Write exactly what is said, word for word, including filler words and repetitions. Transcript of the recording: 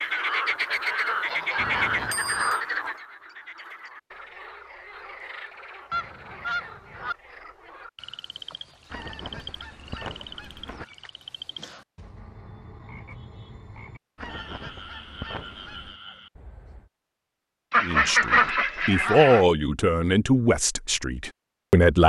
Street before you turn into West Street. When at last